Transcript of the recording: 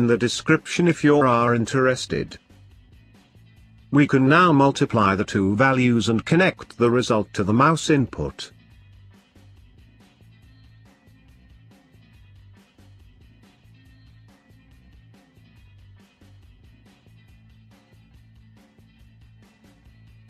in the description if you are interested. We can now multiply the two values and connect the result to the mouse input.